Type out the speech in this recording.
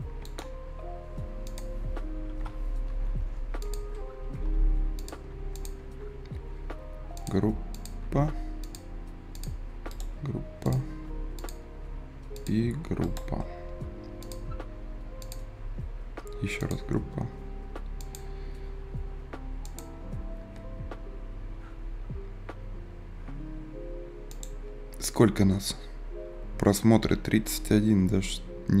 Группа. Группа. И группа. Еще раз группа. Сколько нас? Просмотры 31, даже